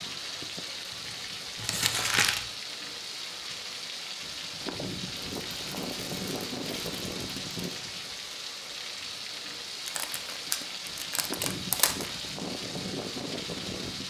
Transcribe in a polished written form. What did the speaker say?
(no speech)